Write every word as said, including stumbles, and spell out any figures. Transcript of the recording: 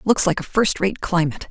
Looks like a first-rate climate.